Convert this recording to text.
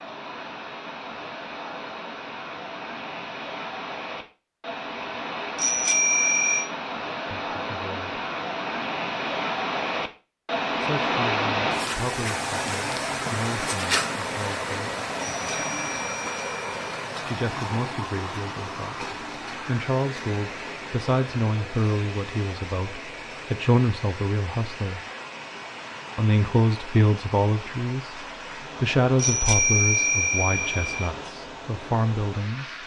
Suggested most agreed with their thoughts, and Charles Gould, besides knowing thoroughly what he was about, had shown himself a real hustler. On the enclosed fields of olive trees, the shadows of poplars, of wide chestnuts, of farm buildings,